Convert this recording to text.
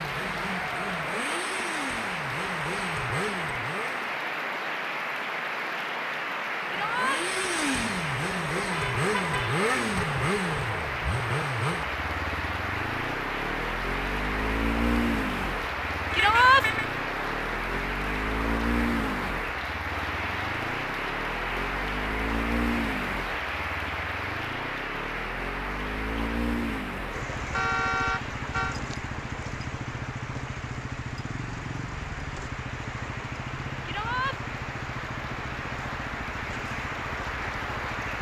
(no speech)